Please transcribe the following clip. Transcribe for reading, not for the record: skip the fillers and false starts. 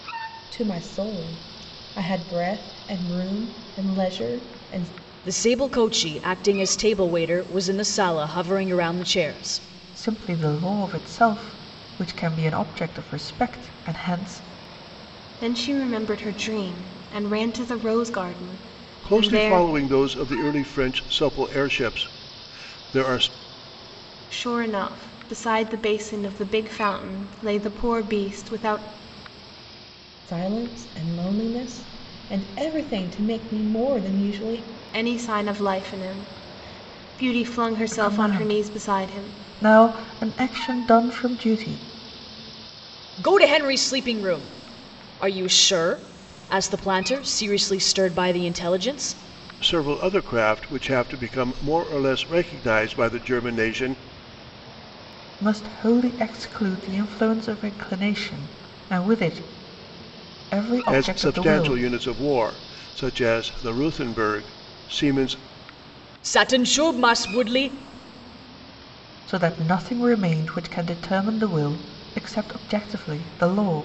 to my soul. I had breath and room and leisure and... The sable Kochi, acting as table waiter, was in the sala hovering around the chairs. Simply the law of itself, which can be an object of respect, and hence... Then she remembered her dream, and ran to the rose garden. Closely following those of the early French supple airships, there are... Sure enough, beside the basin of the big fountain lay the poor beast without... Silence and loneliness, and everything to make me more than usually... Any sign of life in him. Beauty flung herself on her knees beside him. Now, an action done from duty. Go to Henry's sleeping room. Are you sure? Asked the planter, seriously stirred by the intelligence. Several other craft which have to become more or less recognized by the German nation must wholly exclude the influence of inclination, and with it, every object as substantial units of war, such as the Ruthenberg, Siemens, Saturn Schub, Mas Woodley, so that nothing remained which can determine the will, except objectively the law.